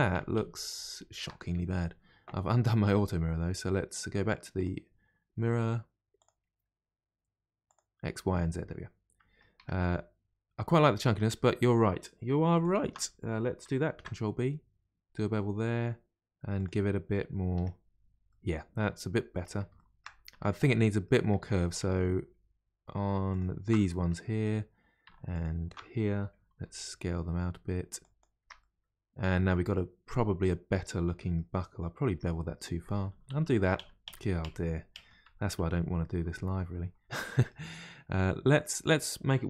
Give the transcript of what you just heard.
That looks shockingly bad. I've undone my auto mirror though, so let's go back to the mirror. X, Y, and Z, there we go. I quite like the chunkiness, but you're right. You are right. Let's do that. Control B. Do a bevel there and give it a bit more. Yeah, that's a bit better. I think it needs a bit more curve, so on these ones here and here, let's scale them out a bit. And now we've got probably a better looking buckle. I probably beveled that too far. Undo that. Oh dear. That's why I don't want to do this live, really. Let's make it